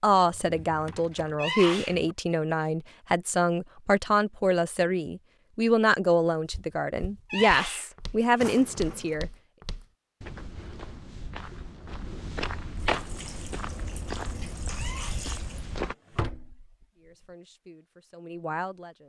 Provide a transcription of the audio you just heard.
"Ah," said a gallant old general who, in 1809, had sung Partons pour la Syrie. "We will not go alone to the garden." Yes, we have an instance here. Years furnished food for so many wild legends.